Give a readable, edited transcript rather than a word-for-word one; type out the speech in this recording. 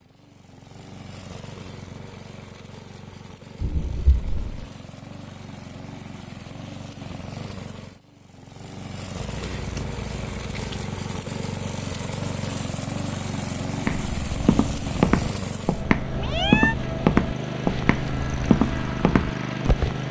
(no speech)